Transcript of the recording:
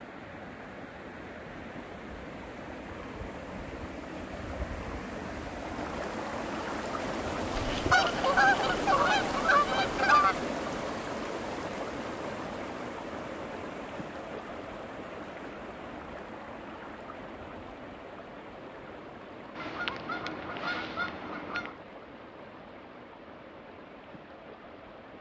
(no speech)